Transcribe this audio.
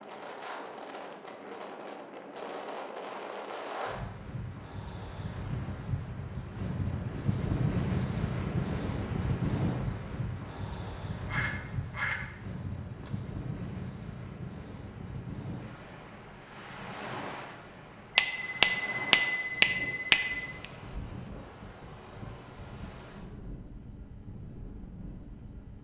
(no speech)